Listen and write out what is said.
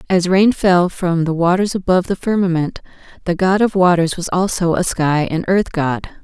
As rain fell from the waters above the firmament, the God of waters was also a sky and earth God.